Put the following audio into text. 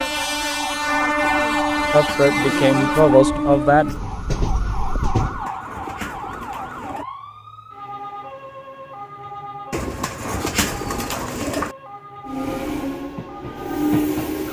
Cuthbert became provost of Baden.